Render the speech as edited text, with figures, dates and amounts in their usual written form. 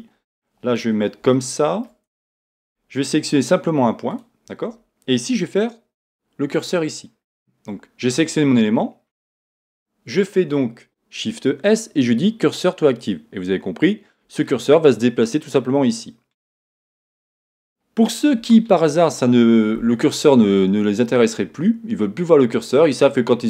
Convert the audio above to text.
Là, je vais mettre comme ça. Je vais sélectionner simplement un point, d'accord? Et ici, je vais faire le curseur ici. Donc, j'ai sélectionné mon élément. Je fais donc Shift S et je dis curseur to active. Et vous avez compris, ce curseur va se déplacer tout simplement ici. Pour ceux qui, par hasard, le curseur ne les intéresserait plus, ils ne veulent plus voir le curseur, ils savent que quand ils